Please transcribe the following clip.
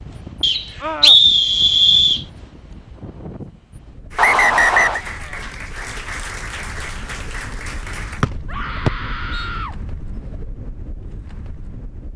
(no speech)